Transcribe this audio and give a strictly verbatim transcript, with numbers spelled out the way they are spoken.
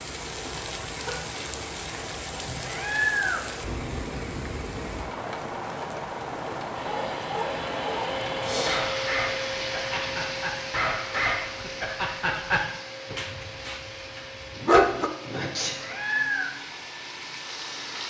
(no speech)